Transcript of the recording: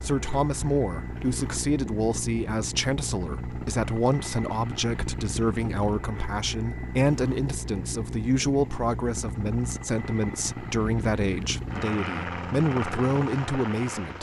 Sir Thomas More, who succeeded Wolsey as Chancellor, is at once an object deserving our compassion and an instance of the usual progress of men's sentiments during that age, deity. Men were thrown into amazement